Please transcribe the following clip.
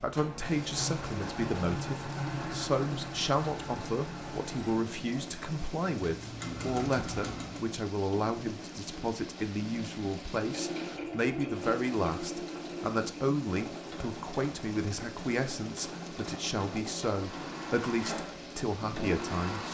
advantageous settlements be the motive, Solmes shall not offer what he will refuse to comply with; or a letter, which I will allow him to deposit in the usual place, may be the very last, and that only to acquaint me with his acquiescence that it shall be so, at least till happier times.